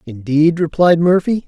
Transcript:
"Indeed?" replied Murphy.